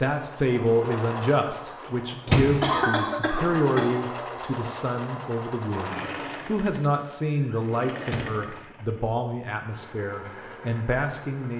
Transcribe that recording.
that fable is unjust, which gives the superiority to the sun over the wind. Who has not seen the lightsome earth, the balmy atmosphere, and basking